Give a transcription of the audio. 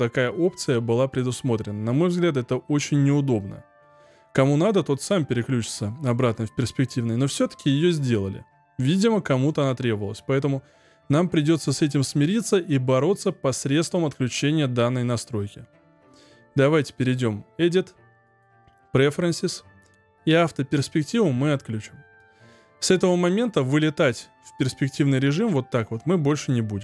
такая опция была предусмотрена. На мой взгляд, это очень неудобно. Кому надо, тот сам переключится обратно в перспективный, но все-таки ее сделали. Видимо, кому-то она требовалась, поэтому нам придется с этим смириться и бороться посредством отключения данной настройки. Давайте перейдем в Edit, Preferences, и автоперспективу мы отключим. С этого момента вылетать в перспективный режим вот так вот мы больше не будем.